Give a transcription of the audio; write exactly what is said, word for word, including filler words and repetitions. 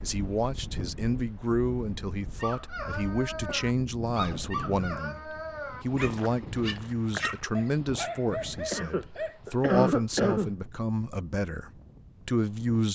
As he watched, his envy grew until he thought that he wished to change lives with one of them. He would have liked to have used a tremendous force, he said, throw off himself and become a better, to have used